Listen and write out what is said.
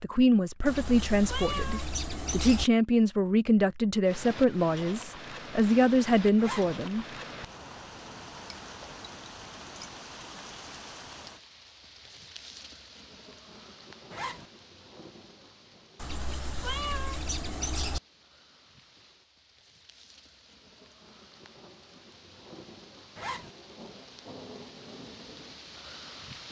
The queen was perfectly transported. The two champions were reconducted to their separate lodges, as the others had been before them.